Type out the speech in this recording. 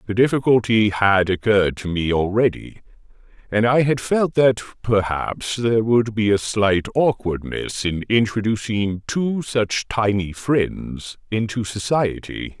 The difficulty had occurred to me already, and I had felt that perhaps there would be a slight awkwardness in introducing two such tiny friends into society.